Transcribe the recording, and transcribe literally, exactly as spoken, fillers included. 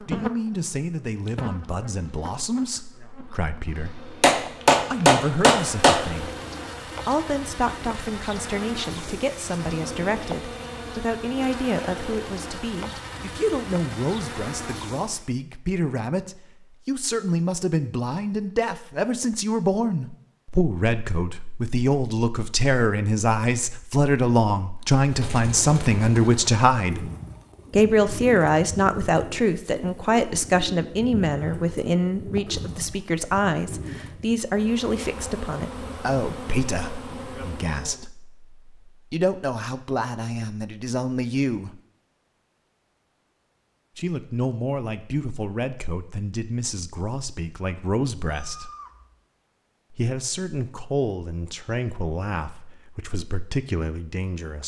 Do you mean to say that they live on buds and blossoms? Cried Peter. I never heard of such a thing. All then stalked off in consternation to get somebody as directed, without any idea of who it was to be. If you don't know Rosebreast the Grosbeak, Peter Rabbit, you certainly must have been blind and deaf ever since you were born. Poor Redcoat, with the old look of terror in his eyes, fluttered along, trying to find something under which to hide. Gabriel theorized, not without truth, that in quiet discussion of any matter within reach of the speaker's eyes, these are usually fixed upon it. Oh, Peter, he gasped. You don't know how glad I am that it is only you. She looked no more like beautiful Redcoat than did Missus Grosbeak like Rosebreast. He had a certain cold and tranquil laugh, which was particularly dangerous.